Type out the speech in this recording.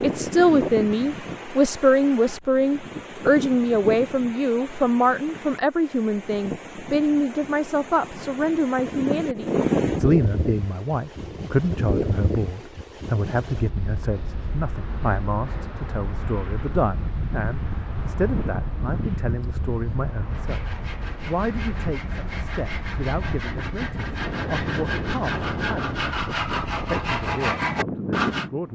It's still within me, whispering, urging me away from you, from Martin, from every human thing, bidding me give myself up, surrender my humanity. Selina, being my wife, couldn't charge for her board, and would have to give me her services for nothing. I am asked to tell the story of the diamond, and instead of that, I've been telling the story of my own self. Why did you take such a step without giving us notice, after what a path you had? Expecting to hear, after this extraordinary